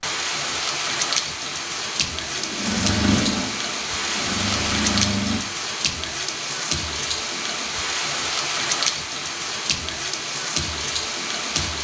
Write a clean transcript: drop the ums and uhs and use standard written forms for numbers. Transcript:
(no speech)